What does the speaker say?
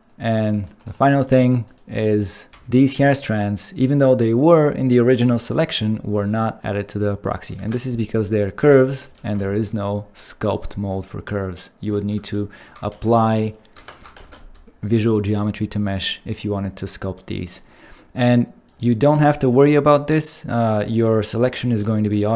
And the final thing is these hair strands, even though they were in the original selection, were not added to the proxy. And this is because they're curves and there is no sculpt mode for curves. You would need to apply visual geometry to mesh if you wanted to sculpt these. And you don't have to worry about this. Your selection is going to be